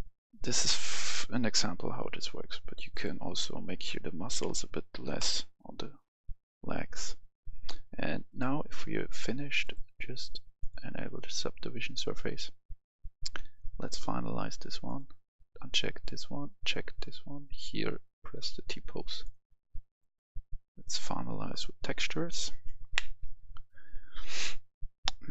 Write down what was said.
this is an example how this works, but you can also make here the muscles a bit less on the legs. And now if we are finished, just enable the subdivision surface. Let's finalize this one, uncheck this one, check this one, here press the T-pose. Let's finalize with textures.